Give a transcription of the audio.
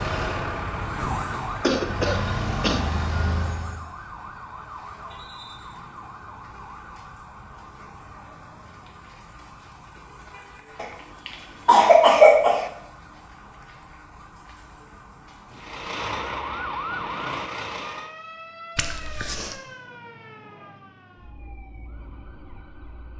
(no speech)